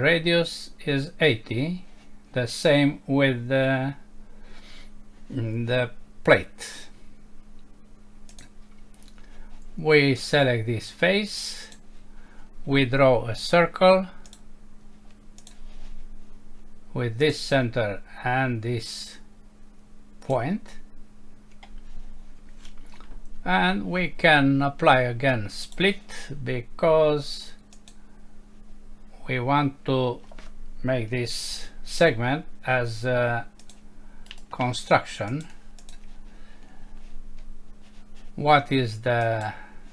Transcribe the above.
radius is 80, the same with the plate. We select this face, we draw a circle with this center and this point, and we can apply again split because we want to make this segment as a construction. What is the